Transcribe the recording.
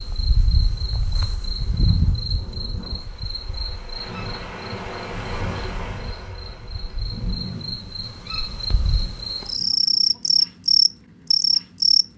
(no speech)